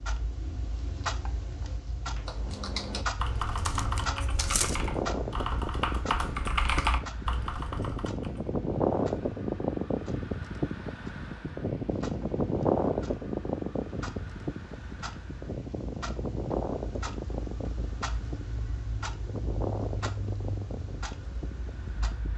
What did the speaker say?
(no speech)